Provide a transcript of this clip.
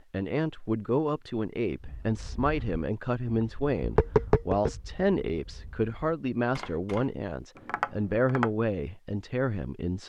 An ant would go up to an ape and smite him and cut him in twain, whilst 10 apes could hardly master one ant, and bear him away and tear him in